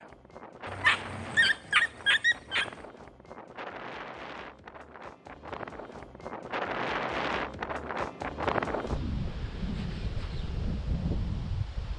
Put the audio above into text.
(no speech)